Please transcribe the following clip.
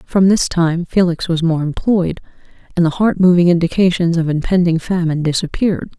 From this time, Felix was more employed, and the heart-moving indications of impending famine disappeared.